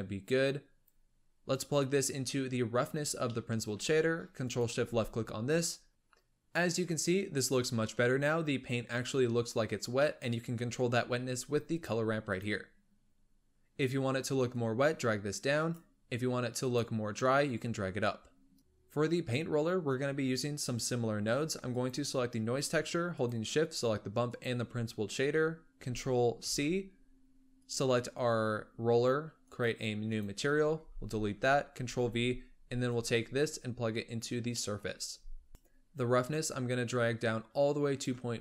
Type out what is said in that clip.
be good. Let's plug this into the roughness of the principled shader. Control-Shift left click on this. As you can see, this looks much better now. The paint actually looks like it's wet, and you can control that wetness with the color ramp right here. If you want it to look more wet, drag this down. If you want it to look more dry, you can drag it up. For the paint roller, we're going to be using some similar nodes. I'm going to select the noise texture, holding Shift, select the bump and the principled shader, Control C, select our roller, create a new material, we'll delete that, Control V, and then we'll take this and plug it into the surface. The roughness, I'm going to drag down all the way to 0.5